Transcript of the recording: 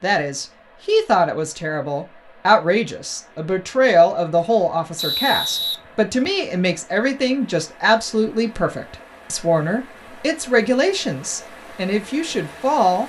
That is, he thought it was terrible, outrageous, a betrayal of the whole officer caste. But to me, it makes everything just absolutely perfect. Miss Warner, it's regulations, and if you should fall,